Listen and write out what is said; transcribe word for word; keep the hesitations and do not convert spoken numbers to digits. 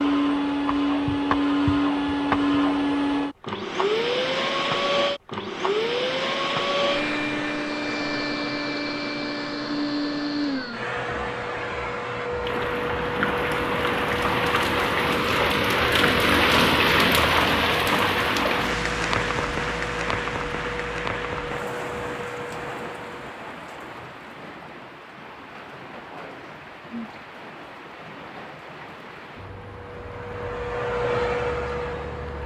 (no speech)